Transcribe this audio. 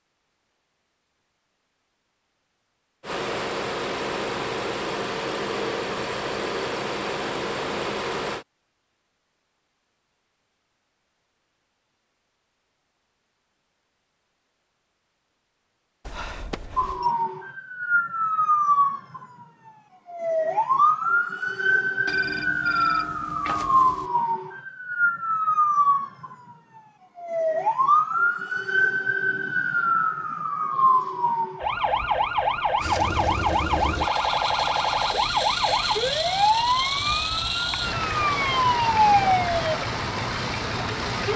(no speech)